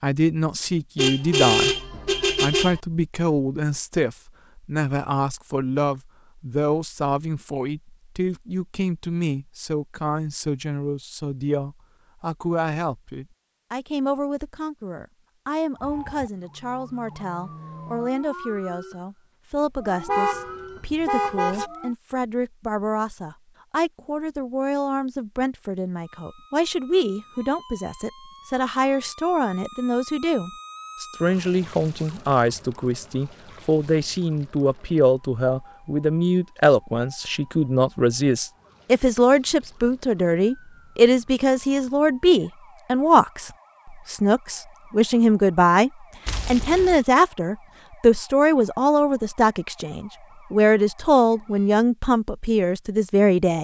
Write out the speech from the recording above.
I did not seek you, did I? I tried to be cold and stiff, never asked for love, though starving for it, till you came to me, so kind, so generous, so dear. How could I help it?" "I came over with a conqueror. I am own cousin to Charles Martel, Orlando Furioso, Philip Augustus, Peter the Cruel, and Frederick Barbarossa. I quarter the royal arms of Brentford in my coat. Why should we, who don't possess it, set a higher store on it than those who do?" Strangely haunting eyes to Christie, for they seemed to appeal to her with a mute eloquence she could not resist. "If his lordship's boots are dirty, it is because he is Lord B. and walks." Snooks, wishing him good-bye, and 10 minutes after, the story was all over the Stock Exchange, where it is told when young Pump appears to this very day.